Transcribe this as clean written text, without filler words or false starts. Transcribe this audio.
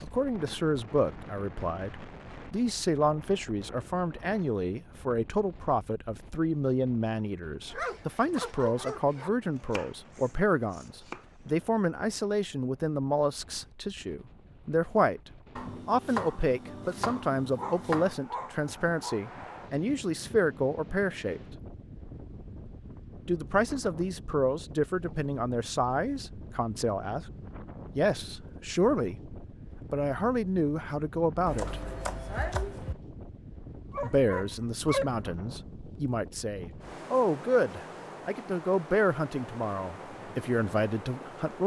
According to Sir's book, I replied, these Ceylon fisheries are farmed annually for a total profit of 3 million man-eaters. The finest pearls are called virgin pearls, or paragons. They form in isolation within the mollusk's tissue. They're white, often opaque, but sometimes of opalescent transparency, and usually spherical or pear-shaped. Do the prices of these pearls differ depending on their size? Conseil asked. Yes, surely, but I hardly knew how to go about it. Bears in the Swiss mountains, you might say. Oh, good. I get to go bear hunting tomorrow, if you're invited to hunt